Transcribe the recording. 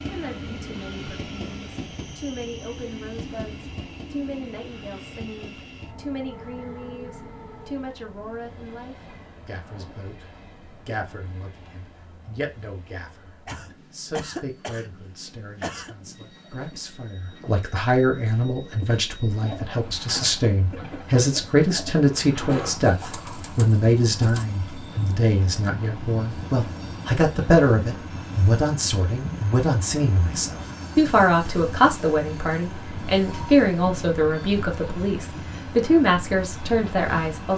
There might be too many perfumes, too many open rosebuds, too many nightingales singing, too many green leaves, too much aurora in life. Gaffer's boat, Gaffer in love again, yet no Gaffer. So spake Red Hood, staring disconsolate. Perhaps fire, like the higher animal and vegetable life it helps to sustain, has its greatest tendency towards death when the night is dying and the day is not yet born. Well, I got the better of it and went on sorting and went on singing to myself. Too far off to accost the wedding party, and fearing also the rebuke of the police, the two maskers turned their eyes